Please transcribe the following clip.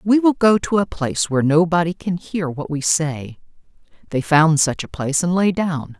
We will go to a place where nobody can hear what we say. They found such a place and lay down.